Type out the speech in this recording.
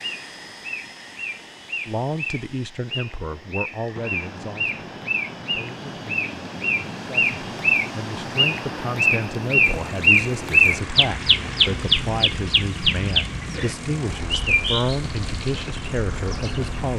Long to the Eastern Emperor were already exhausted, and the strength of Constantinople had resisted his attack, but applied his new command, distinguishes the firm and judicious character of his policy.